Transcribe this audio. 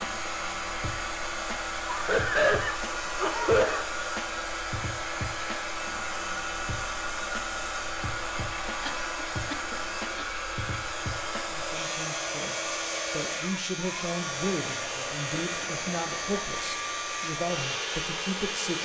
Yes, but we should have found good, indeed, if not hopeless, without him. But to keep it secret